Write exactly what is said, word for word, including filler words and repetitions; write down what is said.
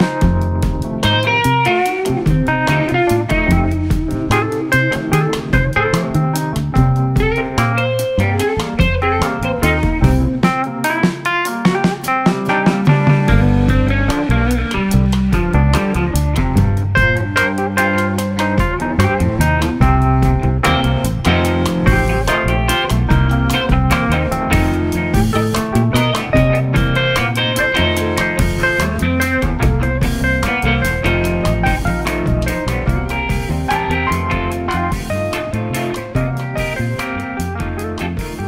(no speech)